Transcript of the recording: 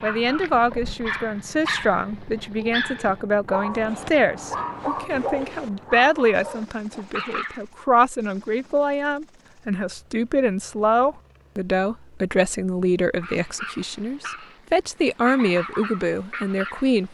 By the end of August, she was grown so strong that she began to talk about going downstairs. You can't think how badly I sometimes have behaved, how cross and ungrateful I am, and how stupid and slow. Godot, addressing the leader of the executioners, fetch the army of Oogaboo and their queen